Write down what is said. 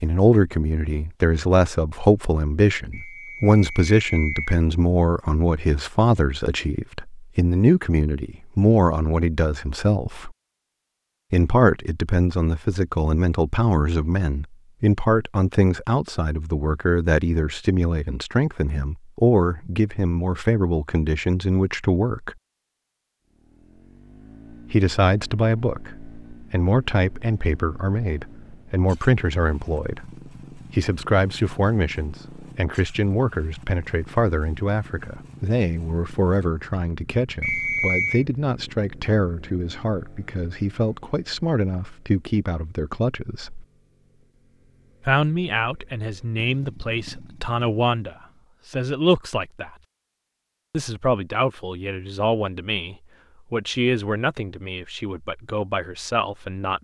In an older community, there is less of hopeful ambition. One's position depends more on what his fathers achieved. In the new community, more on what he does himself. In part, it depends on the physical and mental powers of men. In part, on things outside of the worker that either stimulate and strengthen him, or give him more favorable conditions in which to work. He decides to buy a book, and more type and paper are made, and more printers are employed. He subscribes to foreign missions, and Christian workers penetrate farther into Africa. They were forever trying to catch him, but they did not strike terror to his heart because he felt quite smart enough to keep out of their clutches. Found me out and has named the place Tonawanda. Says it looks like that. This is probably doubtful, yet it is all one to me. What she is were nothing to me if she would but go by herself and not